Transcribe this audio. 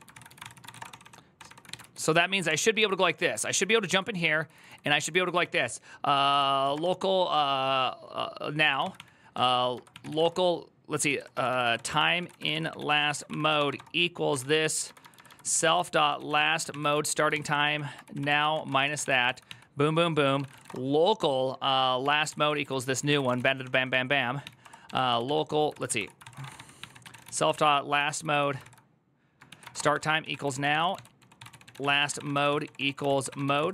So that means I should be able to go like this. I should be able to jump in here, and I should be able to go like this. Local now. Local, let's see, time in last mode equals this self.last mode starting time now minus that. Boom, boom, boom. Local last mode equals this new one. Bam, bam, bam, bam. Local, let's see. Self.last mode start time equals now. Last mode equals mode.